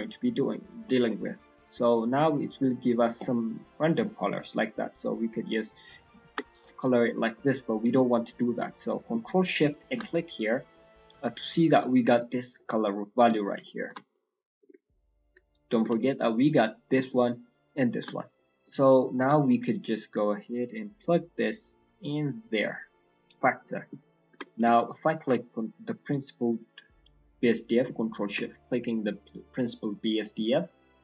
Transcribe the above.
to be dealing with. So now it will give us some random colors like that. So we could just color it like this, but we don't want to do that. So Control Shift and click here to see that we got this color value right here. Don't forget that we got this one and this one. So now we could just go ahead and plug this in there. Factor. Now if I click on the principled BSDF, Control Shift, clicking the principled BSDF,